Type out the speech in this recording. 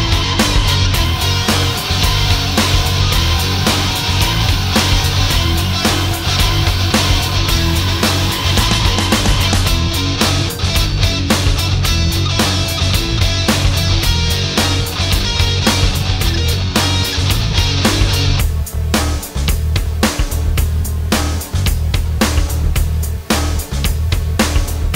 (no speech)